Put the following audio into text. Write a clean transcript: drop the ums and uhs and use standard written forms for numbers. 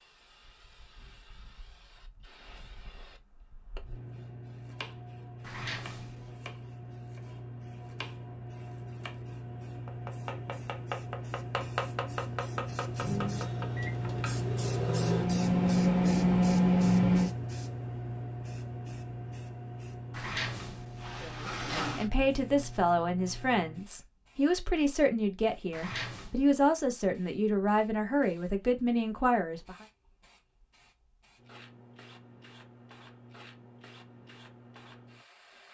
And pay to this fellow and his friends. He was pretty certain you'd get here, but he was also certain that you'd arrive in a hurry with a good many inquirers behind.